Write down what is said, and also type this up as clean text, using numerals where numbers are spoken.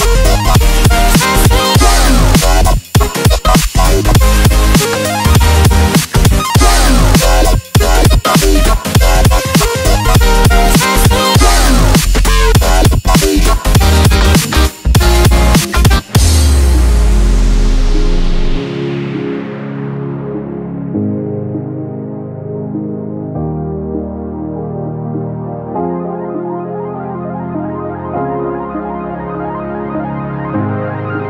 (no speech)